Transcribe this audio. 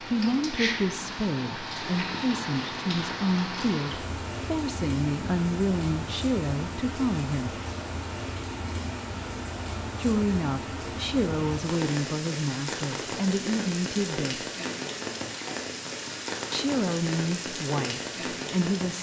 He then took his spade and hastened to his own field, forcing the unwilling Shiro to follow him. Sure enough, Shiro was waiting for his master and the evening tidbit. Shiro means wife, and he was